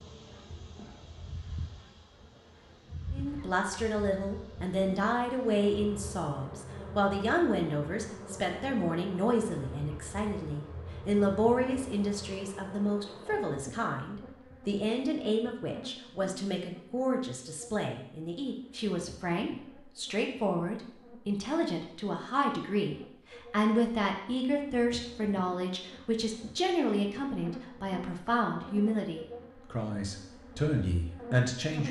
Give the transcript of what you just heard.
Blustered a little and then died away in sobs, while the young Wendovers spent their morning noisily and excitedly, in laborious industries of the most frivolous kind, the end and aim of which was to make a gorgeous display in the evening. She was frank, straightforward, intelligent to a high degree, and with that eager thirst for knowledge which is generally accompanied by a profound humility. Cries, "Turn ye, and change